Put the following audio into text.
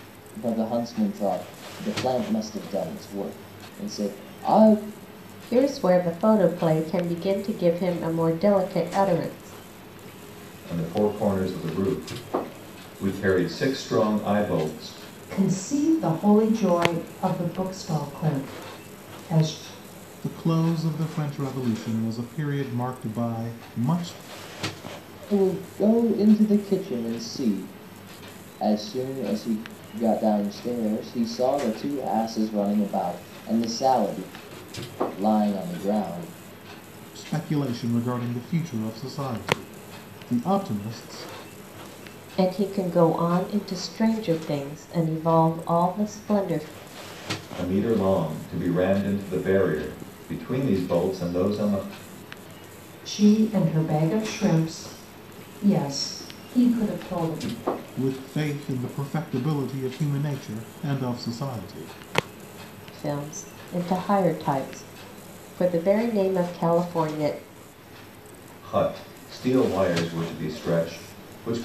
But the huntsman thought the plant must have done its work, and said, Here's where the photoplay can begin to give him a more delicate utterance. On the four corners of the roof, we carried 6 strong eye bolts. Conceive the holy joy of the bookstall clerk as the close of the French Revolution was a period marked by much. We'll go into the kitchen and see. As soon as he got downstairs, he saw the 2 asses running about and the salad lying on the ground. Speculation regarding the future of society. The optimists. And he can go on into stranger things and evolve all the splendor. A meter long, to be rammed into the barrier between these bolts and those on the... She and her bag of shrimps. Yes, he could have told him. With faith in the perfectibility of human nature and of society. Films into higher types. For the very name of California. Hut. Steel wires were to be stretched